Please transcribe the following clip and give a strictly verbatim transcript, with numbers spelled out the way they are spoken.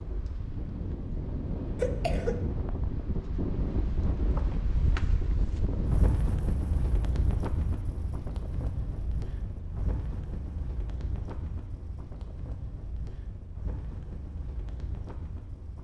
(no speech)